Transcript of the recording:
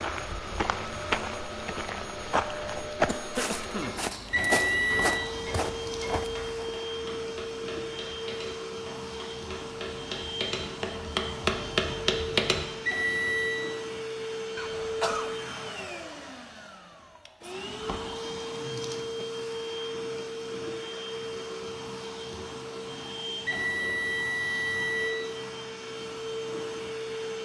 (no speech)